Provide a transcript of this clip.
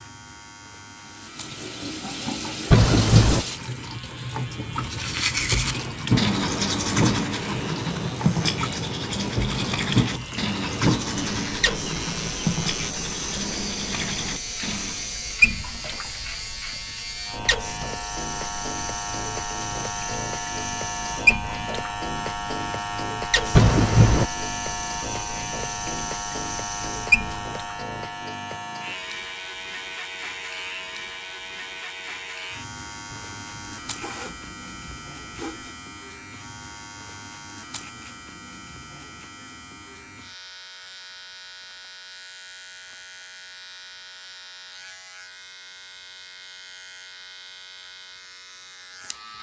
(no speech)